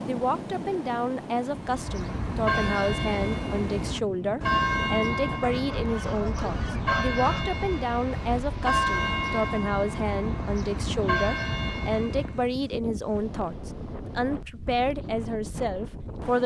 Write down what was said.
They walked up and down as of custom, Torpenhow's hand on Dick's shoulder, and Dick buried in his own thoughts. They walked up and down as of custom, Torpenhow's hand on Dick's shoulder, and Dick buried in his own thoughts. Unprepared as herself for the